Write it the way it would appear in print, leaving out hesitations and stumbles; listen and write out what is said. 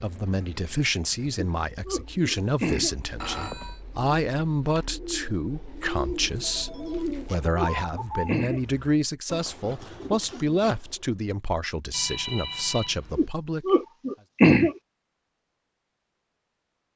of the many deficiencies in my execution of this intention, I am but too conscious. Whether I have been in any degree successful must be left to the impartial decision of such of the public